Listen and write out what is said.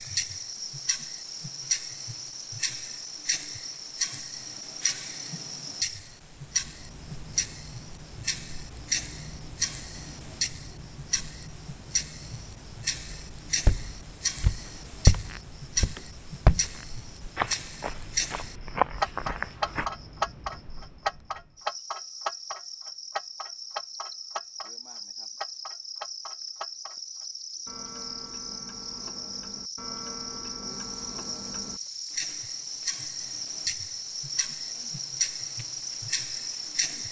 (no speech)